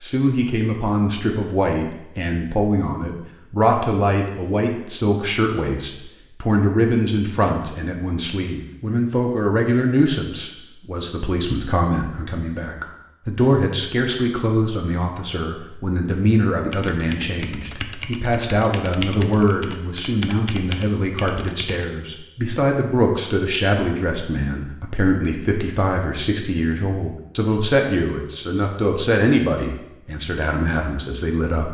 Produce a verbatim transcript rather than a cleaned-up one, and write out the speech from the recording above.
Soon he came upon the strip of white, and, pulling on it, brought to light a white silk shirtwaist, torn to ribbons in front and at one sleeve. "Womenfolk are a regular nuisance," was the policeman's comment on coming back. The door had scarcely closed on the officer when the demeanor of the other man changed. He passed out without another word, and was soon mounting the heavily carpeted stairs. Beside the brook stood a shabbily dressed man, apparently fifty-five or sixty years old. "If I've upset you, it's enough to upset anybody," answered Adam Adams as they lit up.